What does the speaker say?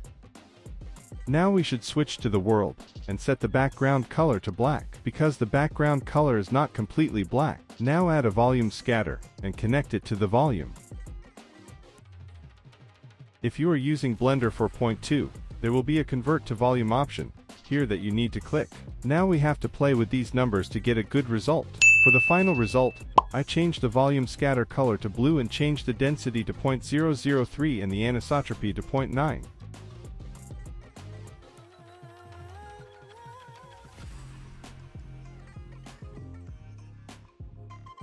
Now we should switch to the world, and set the background color to black, because the background color is not completely black. Now add a volume scatter, and connect it to the volume. If you are using Blender 4.2, there will be a convert to volume option here that you need to click. Now we have to play with these numbers to get a good result. For the final result, I changed the volume scatter color to blue and changed the density to 0.003 and the anisotropy to 0.9.